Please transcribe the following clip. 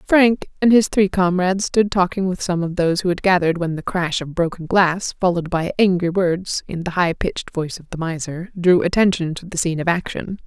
Frank and his 3 comrades stood talking with some of those who had gathered when the crash of broken glass, followed by angry words in the high-pitched voice of the miser, drew attention to the scene of action.